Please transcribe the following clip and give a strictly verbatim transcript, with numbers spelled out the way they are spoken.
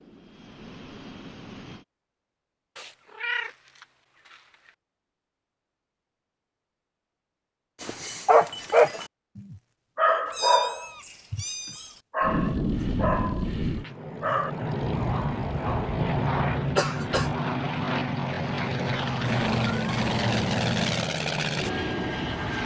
(no speech)